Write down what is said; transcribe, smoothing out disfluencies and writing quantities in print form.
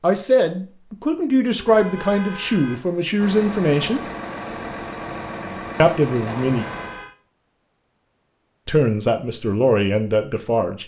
I said, couldn't you describe the kind of shoe from a shoe's information? Captain of Mini turns at Mr. Lorry and at Defarge.